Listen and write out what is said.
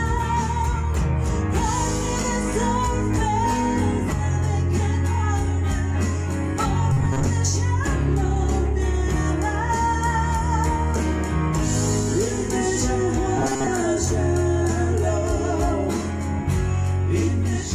(no speech)